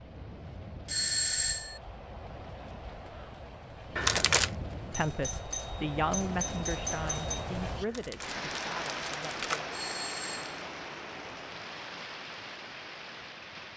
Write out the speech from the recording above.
Tempest. The young Messengerstein seems riveted to the shadow of that place.